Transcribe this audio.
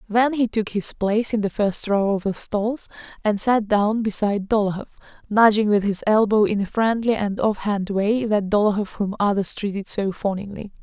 Then he took his place in the first row of the stalls and sat down beside Dolokhov, nudging with his elbow in a friendly and offhand way that Dolokhov whom others treated so fawningly.